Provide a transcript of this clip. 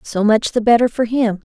So much the better for him.